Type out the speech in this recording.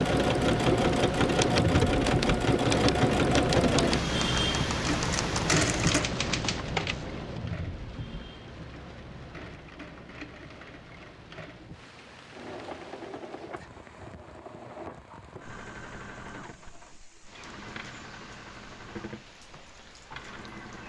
(no speech)